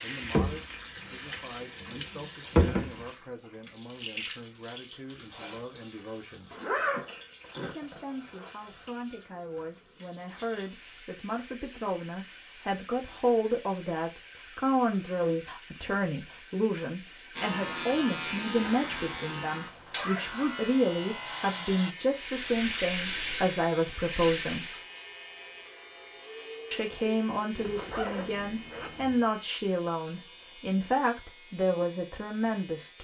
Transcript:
In the modest, dignified, unselfish bearing of our president among them turned gratitude into love and devotion. You can fancy how frantic I was when I heard that Marfa Petrovna had got hold of that scoundrelly attorney, Luzhin, and had almost made a match between them, which would really have been just the same thing as I was proposing. She came onto the scene again, and not she alone. In fact, there was a tremendous